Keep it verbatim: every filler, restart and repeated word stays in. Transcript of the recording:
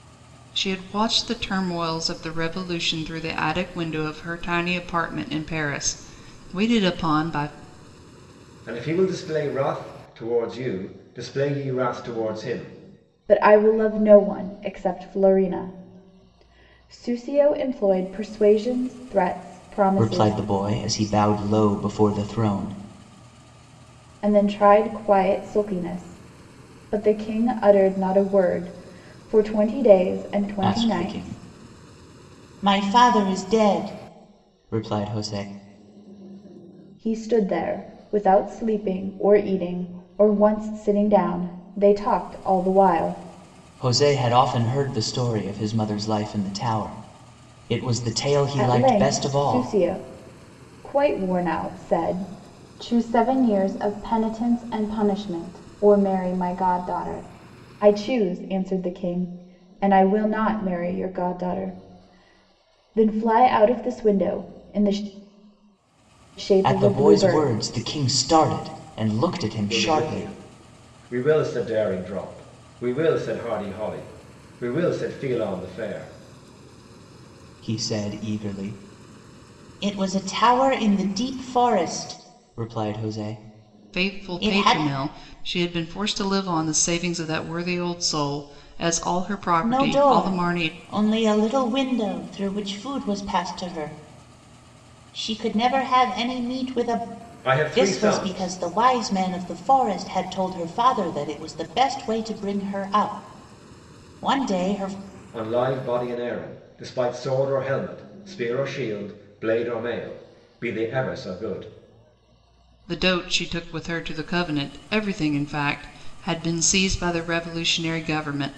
She had watched the turmoils of the Revolution through the attic window of her tiny apartment in Paris, waited upon by... And if he will display wrath towards you, display ye wrath towards him. But I will love no one except Fiorina. Soussio employed persuasions, threats, promises, replied the boy as he bowed low before the throne, and then tried quiet sulkiness. But the king uttered not a word for twenty days and twenty nights. My father is dead, replied José. He stood there, without sleeping or eating, or once sitting down. They talked all the while. José had often heard the story of his mother's life in the tower. It was the tale he At liked length, best of all. Soussio, quite worn out, said, choose seven years of penitence and punishment, or marry my goddaughter. I choose, answered the king, and I will not marry your goddaughter. Then fly out of this window, in the sh shape of a blue bird. At the boy's words, the king started, and looked at him sharply. We will, said Daring Drop. We will, said Hardy Holly. We will, said Phelon the Fair. He said eagerly. It was a tower in the deep forest, replied José. Faithful Pétronelle, had... she had been forced to live on the savings of that worthy old soul, as all her property, no door, all the Marney... only a little window through which food was passed to her. She could never have any meat with a... I have three This was sons. Because the wise man of the forest had told her father that it was the best way to bring her up. One day her... On live body and arrow, despite sword or helmet, spear or shield, blade or mail, be they ever so good. The dote she took with her to the convent, everything in fact, had been seized by the revolutionary government.